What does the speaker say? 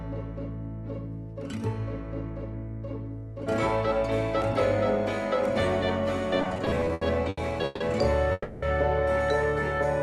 (no speech)